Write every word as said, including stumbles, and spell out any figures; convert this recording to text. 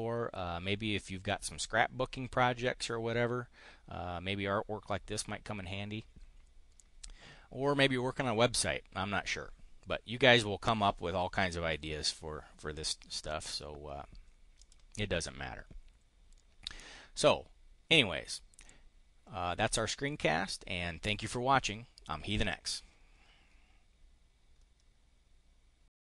or uh, maybe if you've got some scrapbooking projects or whatever, uh, maybe artwork like this might come in handy. Or maybe you're working on a website, I'm not sure. But you guys will come up with all kinds of ideas for, for this stuff, so uh, it doesn't matter. So, anyways, uh, that's our screencast, and thank you for watching. I'm Heathen X.